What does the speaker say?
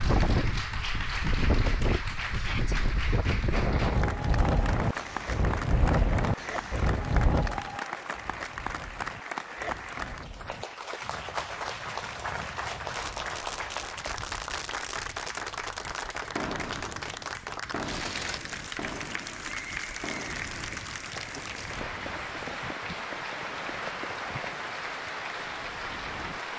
(no speech)